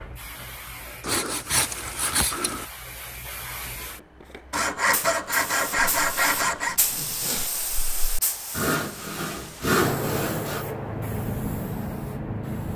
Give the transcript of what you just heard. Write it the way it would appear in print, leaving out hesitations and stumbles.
(no speech)